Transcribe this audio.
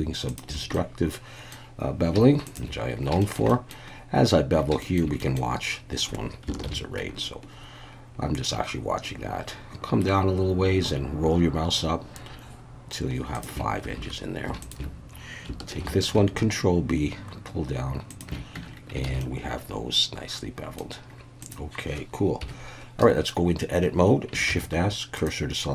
doing some destructive beveling, which I am known for. As I bevel here, we can watch this one that's arrayed. So I'm just actually watching that. Come down a little ways and roll your mouse up until you have 5 edges in there. Take this one, Control B, pull down, and we have those nicely beveled. Okay, cool. All right, let's go into edit mode. Shift S, cursor to solid.